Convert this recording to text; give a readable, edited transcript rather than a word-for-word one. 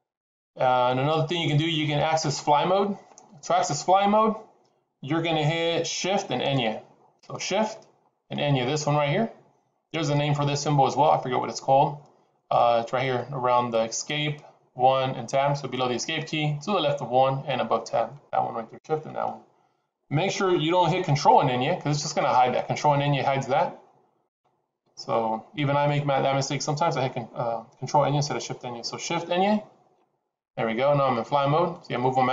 And another thing you can do, you can access fly mode. To access fly mode, you're going to hit Shift and Enya. So Shift and Enya, this one right here. There's a name for this symbol as well. I forget what it's called. It's right here around the escape, 1, and tab. So below the escape key, to the left of 1 and above tab. That one right there, Shift, and that one. Make sure you don't hit Control and Enya because it's just going to hide that. Control and Enya hides that. So even I make that mistake sometimes. I hit Control Enya instead of Shift Enya. So Shift Enya. There we go. Now I'm in fly mode. See, I move them out.